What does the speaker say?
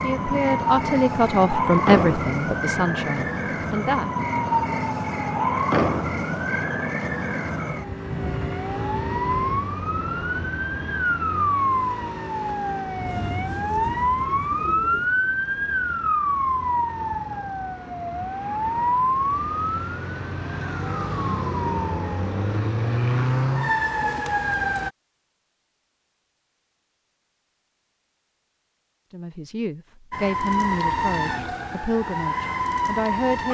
He appeared utterly cut off from everything but the sunshine, and that... of his youth gave him the needed courage, a pilgrimage, and I heard him